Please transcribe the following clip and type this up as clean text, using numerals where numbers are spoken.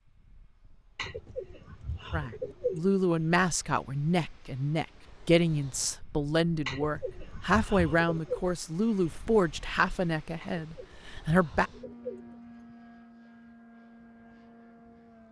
Track. Lulu and Mascot were neck and neck, getting in splendid work. Halfway round the course, Lulu forged half a neck ahead, and her back